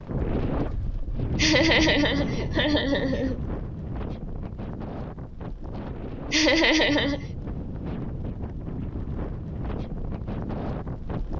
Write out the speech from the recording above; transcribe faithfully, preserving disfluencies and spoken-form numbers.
(no speech)